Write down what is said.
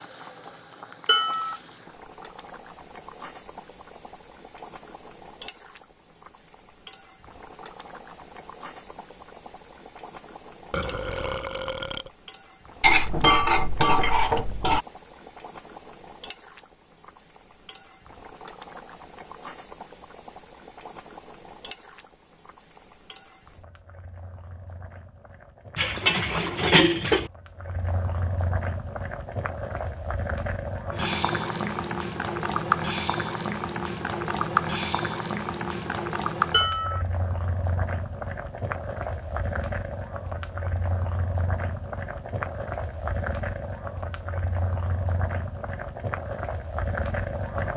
(no speech)